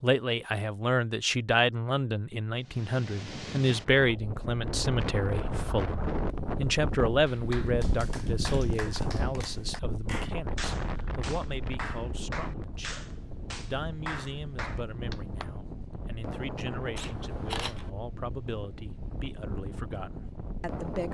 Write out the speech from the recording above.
Lately, I have learned that she died in London in 1900 and is buried in Clement Cemetery, Fulham. In Chapter 11, we read Dr. Desaillier's analysis of the mechanics of what may be called strongmanship. The Dime Museum is but a memory now, and in 3 generations it will, in all probability, be utterly forgotten. At the